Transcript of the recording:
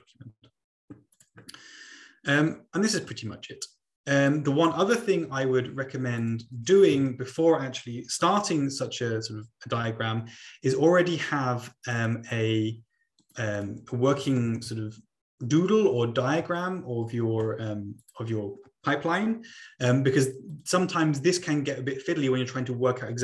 document. And this is pretty much it. The one other thing I would recommend doing before actually starting such a sort of a diagram is already have a working sort of doodle or diagram of your pipeline, because sometimes this can get a bit fiddly when you're trying to work out exactly